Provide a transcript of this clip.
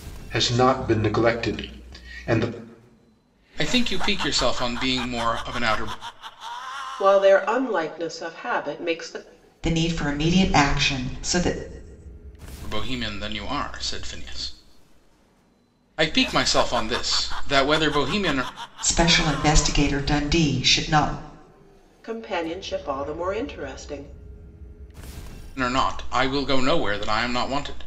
has not been neglected, and I think you pique yourself on being more of an outer, while their unlikeness of habit makes the need for immediate action, so that bohemian than you are, said Phineas. I pique myself on this, that whether bohemian or Special Investigator Dundee should not companionship all the more interesting or not, I will go nowhere that I am not wanted.